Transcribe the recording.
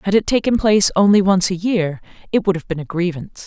Had it taken place only once a year, it would have been a grievance.